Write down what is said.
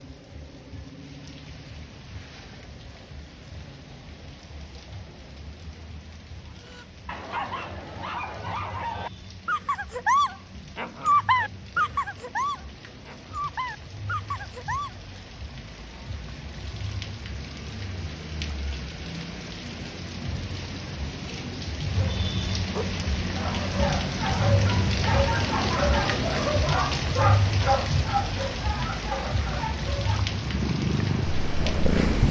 (no speech)